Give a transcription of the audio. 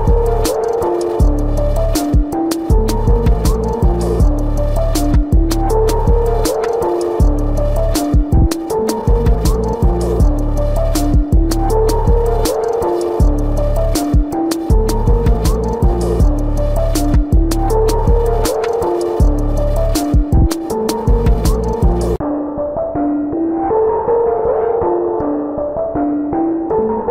(no speech)